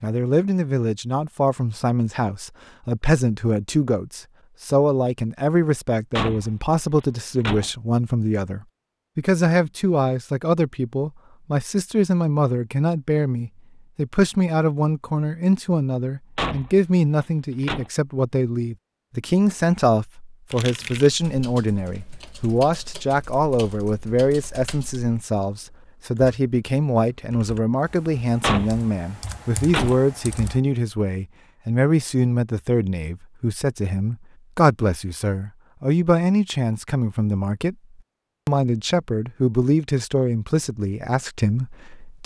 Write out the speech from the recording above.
Now there lived in the village not far from Simon's house a peasant who had 2 goats, so alike in every respect that it was impossible to distinguish one from the other. Because I have 2 eyes like other people, my sisters and my mother cannot bear me. They push me out of one corner into another and give me nothing to eat except what they leave. The king sent off for his physician in ordinary, who washed Jack all over with various essences and salves, so that he became white and was a remarkably handsome young man. With these words he continued his way, and very soon met the 3rd knave, who said to him, "God bless you, sir. Are you by any chance coming from the market?" The minded shepherd, who believed his story implicitly, asked him,